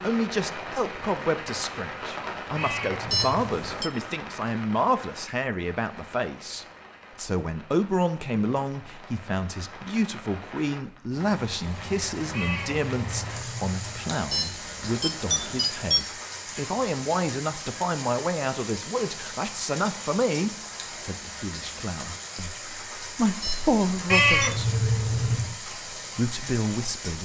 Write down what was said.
only just felt cobweb to scratch. I must go to the barber's, for methinks I am marvellous hairy about the face. So when Oberon came along, he found his beautiful queen lavishing kisses and endearments on a clown with a donkey's head. "If I am wise enough to find my way out of this wood, that's enough for me," said the foolish clown. "My poor Robert," Rouletabille whispered